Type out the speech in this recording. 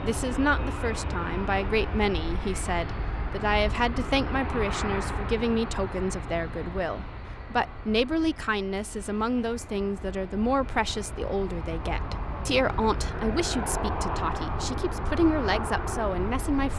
"This is not the first time, by a great many," he said, "that I have had to thank my parishioners for giving me tokens of their goodwill. But neighborly kindness is among those things that are the more precious the older they get. Dear Aunt, I wish you'd speak to Tottie. She keeps putting her legs up so and messing my